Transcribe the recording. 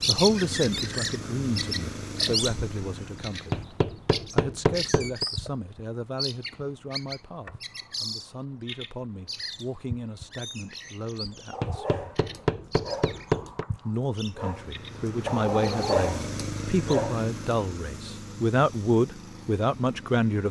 The whole descent was like a dream to me, so rapidly was it accomplished. I had scarcely left the summit ere the valley had closed round my path, and the sun beat upon me, walking in a stagnant lowland atmosphere. Northern country, through which my way had lain, peopled by a dull race, without wood, without much grandeur of